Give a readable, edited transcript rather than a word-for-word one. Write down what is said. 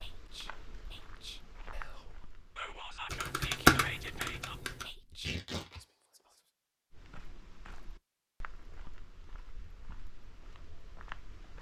(no speech)